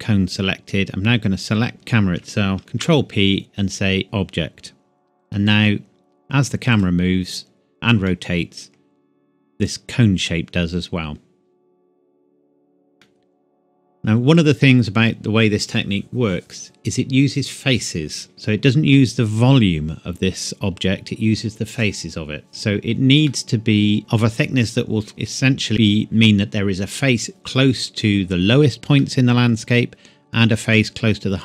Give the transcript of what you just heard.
cone selected. I'm now going to select camera itself, Control P and say object. And now as the camera moves and rotates, this cone shape does as well. Now, one of the things about the way this technique works is it uses faces. So it doesn't use the volume of this object, it uses the faces of it. So it needs to be of a thickness that will essentially mean that there is a face close to the lowest points in the landscape and a face close to the